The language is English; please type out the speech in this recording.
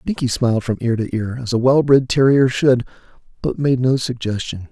Pinky smiled from ear to ear, as a well-bred terrier should, but made no suggestion.